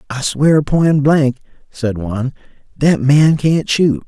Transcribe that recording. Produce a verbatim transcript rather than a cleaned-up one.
"I swear point blank," said one, "that man can't shoot."